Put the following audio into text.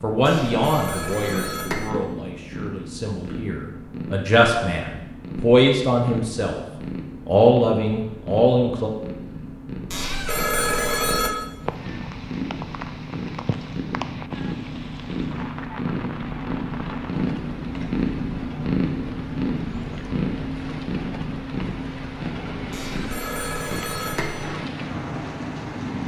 For one beyond the warriors of the world lies surely symboled here, a just man, poised on himself, all-loving, all-inclusive.